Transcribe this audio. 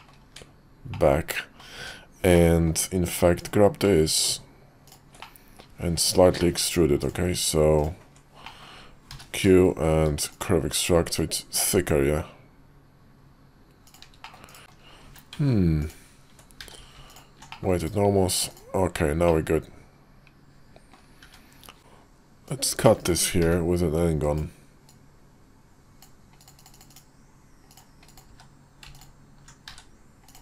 back, and in fact grab this and slightly extrude it. Okay, so Q and curve extract, so it's thicker, yeah. Wait, it almost... Okay, now we're good. Let's cut this here with an end gun.